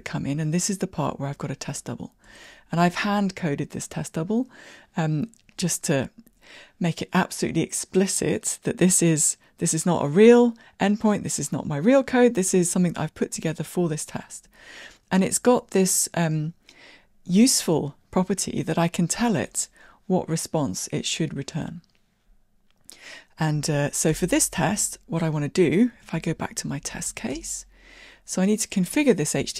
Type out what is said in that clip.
come in, and this is the part where I've got a test double. And I've hand coded this test double just to make it absolutely explicit that this is not a real endpoint, this is not my real code, this is something that I've put together for this test. And it's got this useful property that I can tell it what response it should return. And so for this test, what I want to do, if I go back to my test case, so I need to configure this HTTP